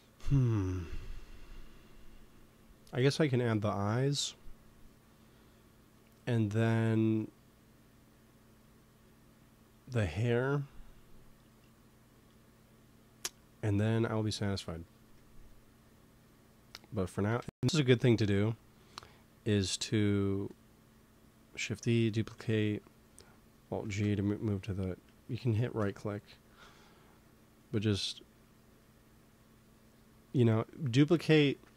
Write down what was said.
I guess I can add the eyes. And then the hair. And then I'll be satisfied. But for now, this is a good thing to do, is to Shift E, duplicate, Alt G to move to the, you can hit right click, but just, you know, duplicate